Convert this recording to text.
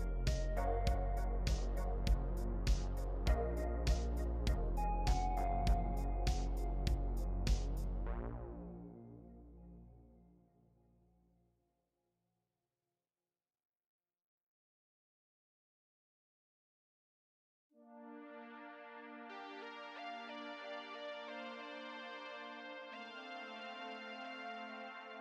(no speech)